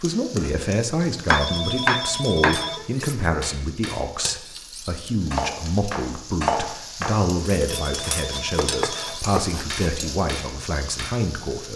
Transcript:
It was not really a fair-sized garden, but it looked small in comparison with the ox, a huge, mottled brute, dull red about the head and shoulders, passing to dirty white on the flanks and hindquarters.